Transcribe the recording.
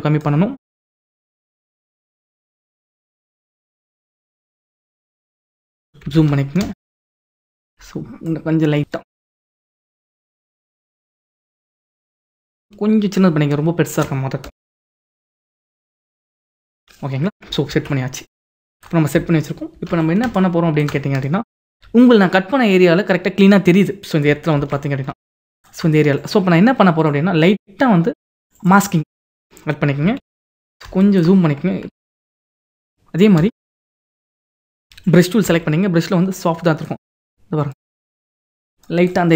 கம்மி பண்ணணும். ஜூம் பண்ணிக்கங்க. ஸோ கொஞ்சம் லைட்டாக கொஞ்சம் சின்னது பண்ணிக்க, ரொம்ப பெருசாக இருக்க மாதிரி இருக்கும். ஓகேங்களா? ஸோ செட் பண்ணியாச்சு. இப்போ நம்ம செட் பண்ணி வச்சுருக்கோம். இப்போ நம்ம என்ன பண்ண போகிறோம் அப்படின்னு கேட்டிங்க அப்படின்னா, உங்களுக்கு நான் கட் பண்ண ஏரியாவில் கரெக்டாக க்ளீனாக தெரியுது. ஸோ இந்த இடத்துல வந்து பார்த்திங்க அப்படின்னா, ஸோ இந்த ஏரியாவில் ஸோ இப்போ நான் என்ன பண்ண போகிறோம் அப்படின்னா, லைட்டாக வந்து மாஸ்கிங் கட் பண்ணிக்கோங்க. கொஞ்சம் ஜூம் பண்ணிக்கோங்க. அதே மாதிரி ப்ரஷ் டூல் செலக்ட் பண்ணிங்க. ப்ரஷில் வந்து சாஃப்ட் தான் இருக்கும். இது பாருங்க, லைட்டாக அந்த